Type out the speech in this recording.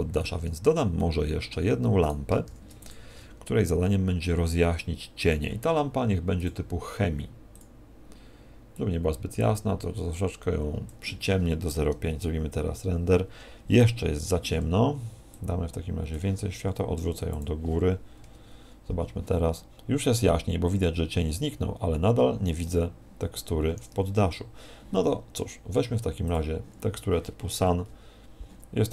poddasza, więc dodam może jeszcze jedną lampę, której zadaniem będzie rozjaśnić cienie. I ta lampa niech będzie typu chemii. Żeby nie była zbyt jasna, to troszeczkę ją przyciemnię do 0,5. Zrobimy teraz render. Jeszcze jest za ciemno. Damy w takim razie więcej światła, odwrócę ją do góry. Zobaczmy teraz. Już jest jaśniej, bo widać, że cień zniknął, ale nadal nie widzę tekstury w poddaszu. No to cóż, weźmy w takim razie teksturę typu sun.